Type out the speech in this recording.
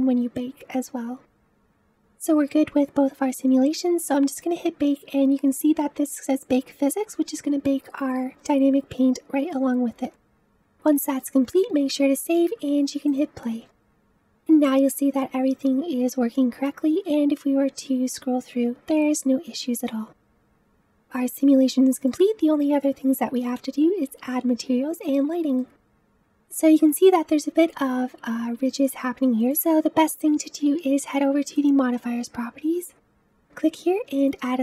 when you bake as well. So we're good with both of our simulations, so I'm just going to hit bake, and you can see that this says bake physics, which is going to bake our dynamic paint right along with it. Once that's complete, make sure to save and you can hit play. And now you'll see that everything is working correctly, and if we were to scroll through, there's no issues at all. Our simulation is complete. The only other things that we have to do is add materials and lighting. So you can see that there's a bit of ridges happening here, so the best thing to do is head over to the modifiers properties, click here and add a